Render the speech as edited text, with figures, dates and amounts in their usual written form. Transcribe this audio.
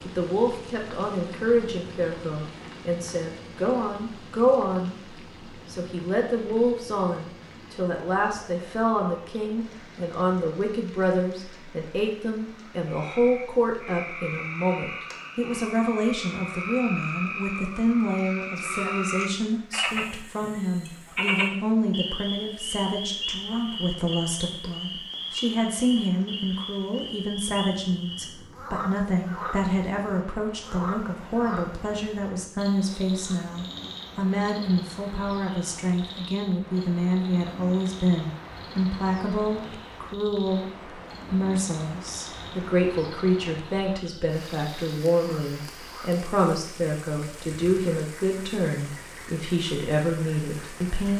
The wolf kept on encouraging Pierrepont and said, "Go on, go on." So he led the wolves on, till at last they fell on the king and on the wicked brothers, and ate them and the whole court up in a moment. It was a revelation of the real man, with the thin layer of civilization stripped from him, leaving only the primitive savage drunk with the lust of blood. She had seen him in cruel, even savage needs, but nothing that had ever approached the look of horrible pleasure that was on his face now. A man in the full power of his strength again would be the man he had always been, implacable, cruel, merciless. The grateful creature thanked his benefactor warmly and promised Ferko to do him a good turn if he should ever need it.